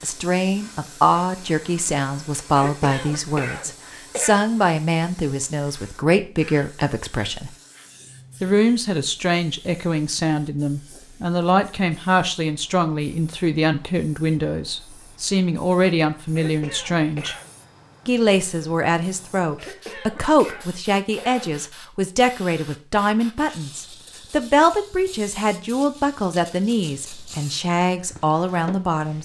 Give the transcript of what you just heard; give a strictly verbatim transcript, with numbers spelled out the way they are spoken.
A strain of odd, jerky sounds was followed by these words, sung by a man through his nose with great vigour of expression. The rooms had a strange echoing sound in them, and the light came harshly and strongly in through the uncurtained windows, seeming already unfamiliar and strange. Shaggy laces were at his throat. A coat with shaggy edges was decorated with diamond buttons. The velvet breeches had jewelled buckles at the knees and shags all around the bottoms.